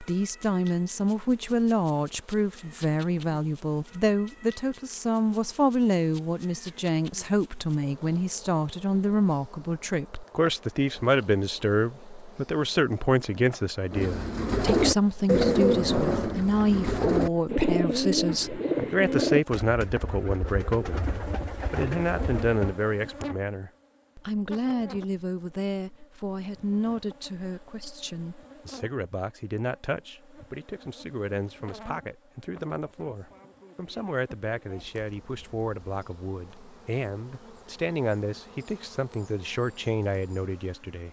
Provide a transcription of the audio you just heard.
These diamonds, some of which were large, proved very valuable, though the total sum was far below what Mr. Jenks hoped to make when he started on the remarkable trip. Of course the thieves might have been disturbed, but there were certain points against this idea. Take something to do this with, a knife or a pair of scissors. I grant the safe was not a difficult one to break open, but it had not been done in a very expert manner. I'm glad you live over there, for I had nodded to her question. The cigarette box he did not touch, but he took some cigarette ends from his pocket and threw them on the floor. From somewhere at the back of the shed he pushed forward a block of wood, and, standing on this, he fixed something to the short chain I had noted yesterday.